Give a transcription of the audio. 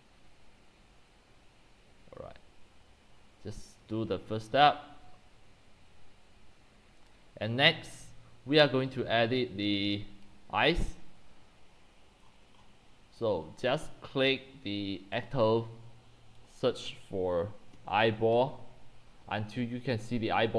Alright, just do the first step. And next, we are going to edit the eyes. So just click the Ecto, search for eyeball until you can see the eyeball.